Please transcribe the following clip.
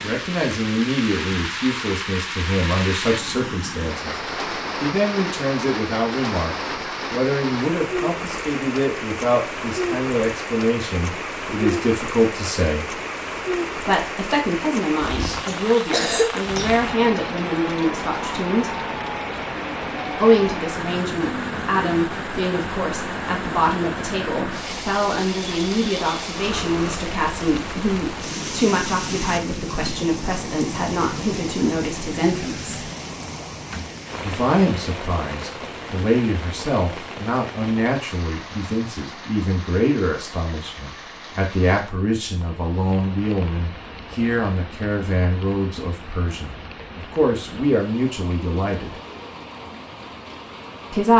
Recognizing immediately its uselessness to him under such circumstances, he then returns it without remark. Whether he would have confiscated it without this timely explanation, it is difficult to say. But a second cousin of mine, a drovier, was a rare hand at remembering Scotch tunes. Owing to this arrangement, Adam, being of course at the bottom of the table, fell under the immediate observation of Mr. Casson, who, too much occupied with the question of precedence, had not hitherto noticed his entrance. If I am surprised, the lady herself, not unnaturally, evinces even greater astonishment at the apparition of a lone wheelman here on the caravan roads of Persia. Of course, we are mutually delighted. 'Tis